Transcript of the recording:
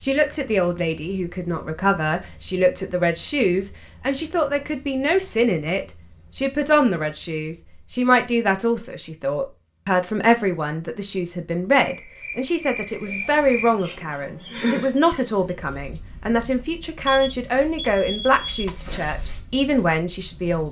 She looked at the old lady who could not recover, she looked at the red shoes, and she thought there could be no sin in it. She had put on the red shoes. She might do that also, she thought. Heard from everyone that the shoes had been red, and she said that it was very wrong of Karen, that it was not at all becoming, and that in future Karen should only go in black shoes to church, even when she should be older.